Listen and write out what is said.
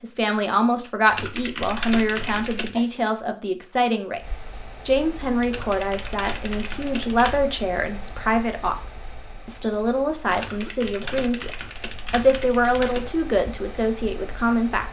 His family almost forgot to eat while Henry recounted the details of the exciting race. James Henry Cordyce sat in a huge leather chair in his private office. It stood a little aside from the city of Greenfield, as if they were a little too good to associate with common facts